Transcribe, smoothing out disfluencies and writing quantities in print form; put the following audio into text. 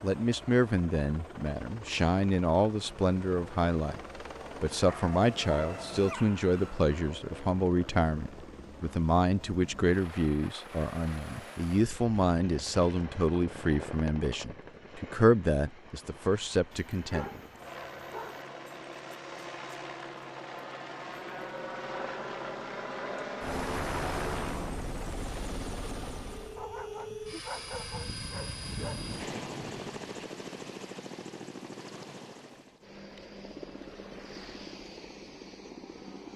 Let Miss Mirvan then, madam, shine in all the splendor of high life, but suffer my child still to enjoy the pleasures of humble retirement, with a mind to which greater views are unknown. The youthful mind is seldom totally free from ambition. To curb that is the first step to contentment.